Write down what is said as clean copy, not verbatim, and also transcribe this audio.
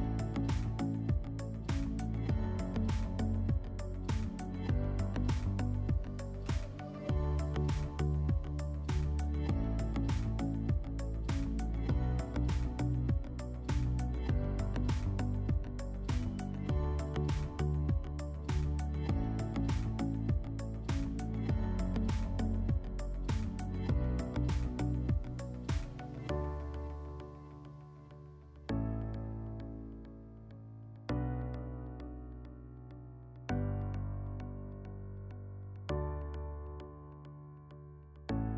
(no speech)